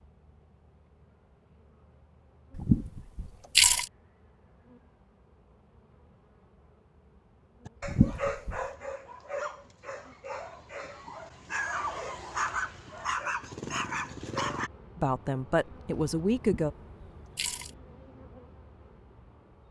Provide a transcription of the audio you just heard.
About them, but it was a week ago.